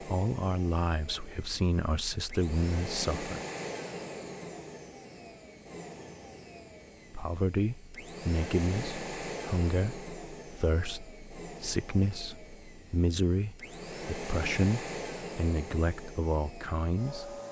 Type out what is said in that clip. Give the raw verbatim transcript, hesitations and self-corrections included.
All our lives we have seen our sister women suffer. Poverty, nakedness, hunger, thirst, sickness, misery, oppression, and neglect of all kinds